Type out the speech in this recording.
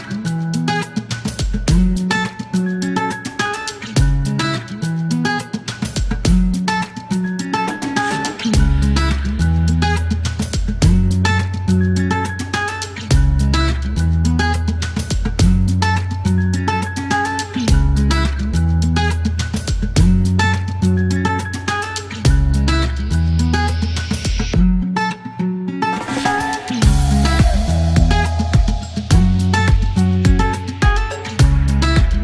(no speech)